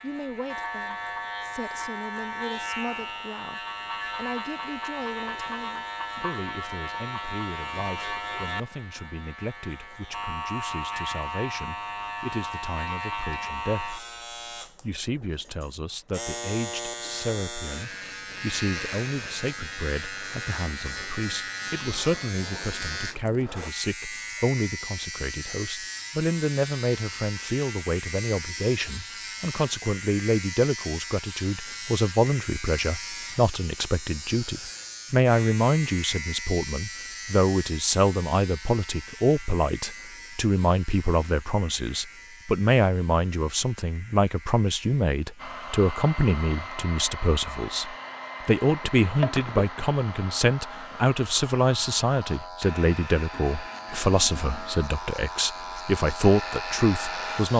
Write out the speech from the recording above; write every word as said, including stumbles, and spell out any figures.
"You may wait, then," said Sir Norman, with a smothered growl, "and I give thee joy when I tell you." Surely, if there is any period of life when nothing should be neglected which conduces to salvation, it is the time of approaching death. Eusebius tells us that the aged Serapion received only the sacred bread at the hands of the priest. It was certainly the custom to carry to the sick only the consecrated host. Melinda never made her friend feel the weight of any obligation, and consequently Lady Delacour's gratitude was a voluntary pleasure, not an expected duty. "May I remind you," said Miss Portman, "though it is seldom either politic or polite to remind people of their promises, but may I remind you of something like a promise you made, to accompany me to Mister Percival's?" "They ought to be hunted by common consent out of civilized society," said Lady Delacour. "Philosopher," said Doctor X, "if I thought that truth was not